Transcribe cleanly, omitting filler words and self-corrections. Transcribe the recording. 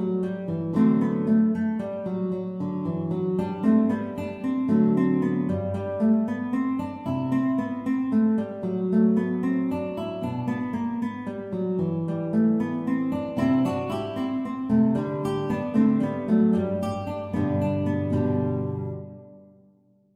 (no speech)